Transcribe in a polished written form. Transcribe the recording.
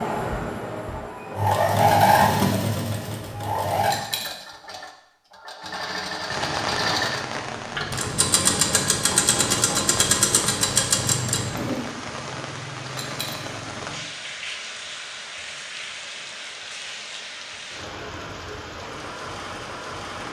(no speech)